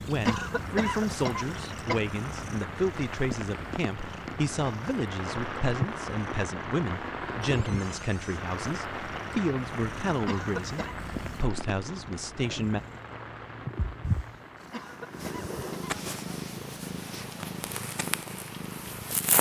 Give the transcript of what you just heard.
when, free from soldiers, wagons, and the filthy traces of a camp, he saw villages with peasants and peasant women, gentlemen's country houses, fields where cattle were grazing, post houses with station